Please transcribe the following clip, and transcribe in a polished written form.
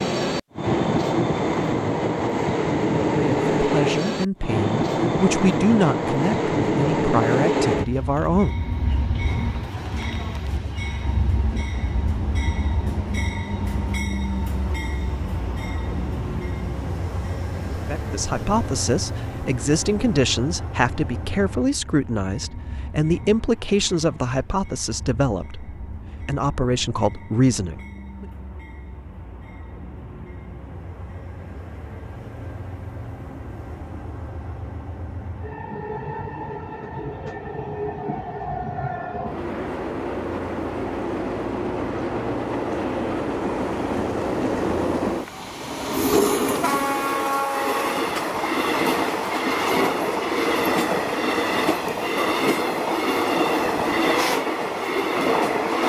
Pleasure and pain which we do not connect with any prior activity of our own. To respect this hypothesis, existing conditions have to be carefully scrutinized and the implications of the hypothesis developed, an operation called reasoning.